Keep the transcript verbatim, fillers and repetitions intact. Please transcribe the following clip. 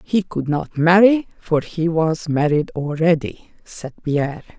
He could not marry, for he was married already, said Pierre.